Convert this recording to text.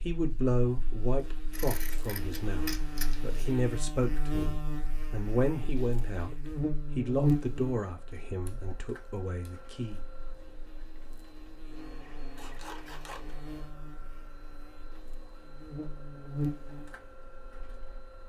He would blow white froth from his mouth, but he never spoke to me, and when he went out, he locked the door after him and took away the key.